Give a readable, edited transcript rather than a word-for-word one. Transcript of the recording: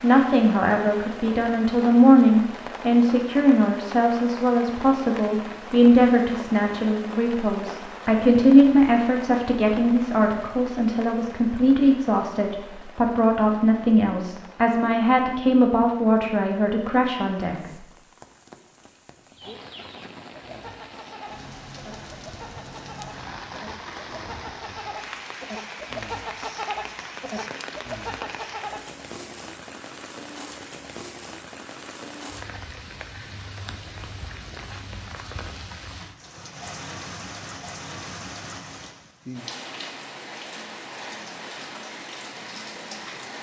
Nothing, however, could be done until the morning, and securing ourselves as well as possible, we endeavoured to snatch a little repose. I continued my efforts after getting these articles until I was completely exhausted, but brought off nothing else. As my head came above water I heard a crash on deck.